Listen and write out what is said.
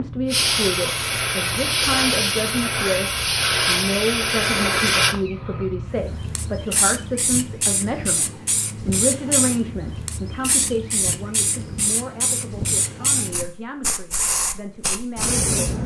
to be excluded, as this kind of judgment bears no recognition of beauty for beauty's sake, but to hard systems of measurement and rigid arrangement and computation that one would think more applicable to astronomy or geometry than to any matter of